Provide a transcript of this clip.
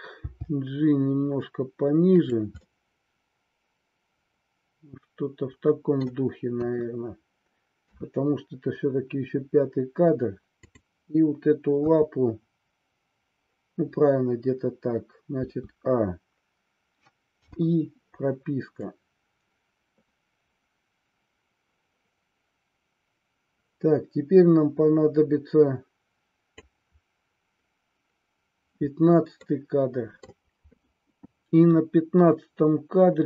G немножко пониже. Что-то в таком духе, наверное. Потому что это все-таки еще 5-й кадр. И вот эту лапу, ну правильно, где-то так. Значит, А. И прописка. Так, теперь нам понадобится 15-й кадр. И на 15-м кадре